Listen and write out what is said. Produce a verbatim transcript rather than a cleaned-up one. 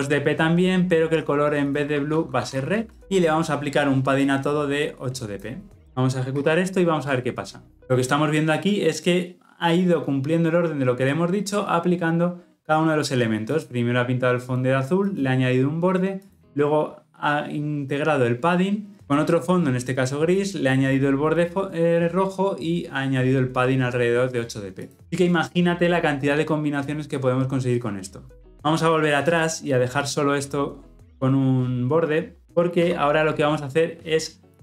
D P también, pero que el color en vez de blue va a ser red. Y le vamos a aplicar un padding a todo de ocho D P. Vamos a ejecutar esto y vamos a ver qué pasa. Lo que estamos viendo aquí es que ha ido cumpliendo el orden de lo que le hemos dicho, aplicando cada uno de los elementos. Primero ha pintado el fondo de azul, le ha añadido un borde, luego ha integrado el padding con otro fondo, en este caso gris, le ha añadido el borde eh, rojo y ha añadido el padding alrededor de ocho D P. Así que imagínate la cantidad de combinaciones que podemos conseguir con esto. Vamos a volver atrás y a dejar solo esto con un borde, porque ahora lo que vamos a hacer es